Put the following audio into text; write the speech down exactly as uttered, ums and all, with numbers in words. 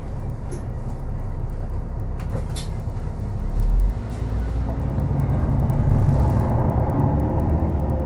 (no speech)